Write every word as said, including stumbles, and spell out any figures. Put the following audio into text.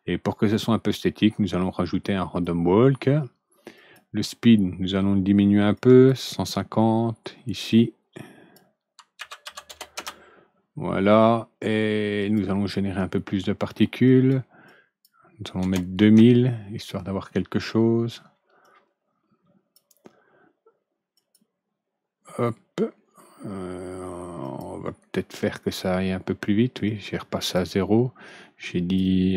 Et pour que ce soit un peu esthétique, nous allons rajouter un random walk. Le speed, nous allons le diminuer un peu, cent cinquante ici. Voilà, et nous allons générer un peu plus de particules. Nous allons mettre deux mille, histoire d'avoir quelque chose. Hop. Euh, on va peut-être faire que ça aille un peu plus vite. Oui, j'ai repassé à zéro. J'ai dit